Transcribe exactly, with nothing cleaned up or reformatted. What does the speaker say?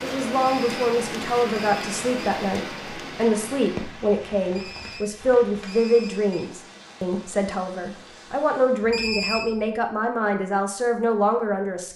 It was long before Mister Tulliver got to sleep that night, and the sleep, when it came, was filled with vivid dreams. Said Tulliver, I want no drinking to help me make up my mind, as I'll serve no longer under a